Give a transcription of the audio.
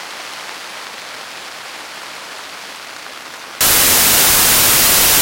(no speech)